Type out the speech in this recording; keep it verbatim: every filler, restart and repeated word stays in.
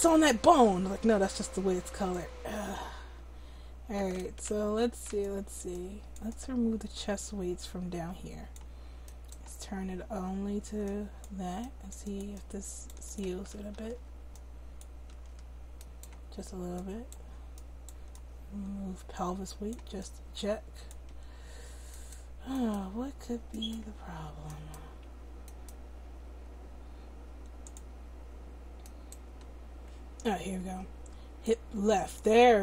it's on that bone. Like, no, that's just the way it's colored. Ugh. Alright, so let's see, let's see. Let's remove the chest weights from down here. Let's turn it only to that and see if this seals it a bit. Just a little bit. Remove pelvis weight, just check. Oh, what could be the problem? Alright, here we go. Hip left. There.